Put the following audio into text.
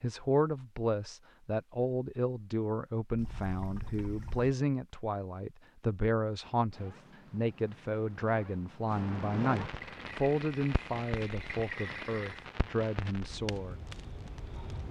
his hoard of bliss that old ill-doer open found, who, blazing at twilight, the barrows haunteth, naked foe dragon flying by night, folded in fire the folk of earth dread him sore.